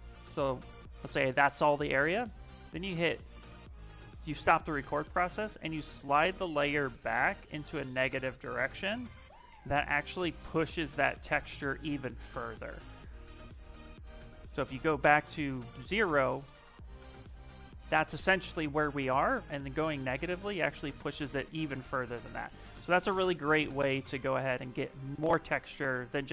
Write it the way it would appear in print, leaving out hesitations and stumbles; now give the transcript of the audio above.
So let's say that's all the area. Then you stop the record process and you slide the layer back into a negative direction. That actually pushes that texture even further. So if you go back to 0, that's essentially where we are, and then going negatively actually pushes it even further than that. So that's a really great way to go ahead and get more texture than just